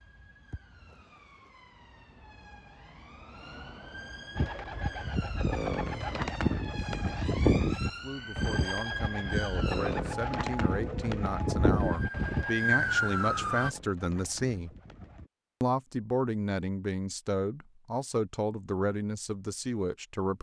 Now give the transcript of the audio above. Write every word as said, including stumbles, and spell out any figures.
Before the oncoming gale at the rate of seventeen or eighteen knots an hour, being actually much faster than the sea. Lofty boarding netting being stowed also told of the readiness of the Sea Witch to repair